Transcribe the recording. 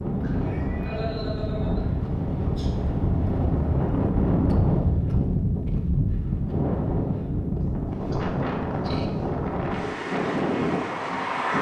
(no speech)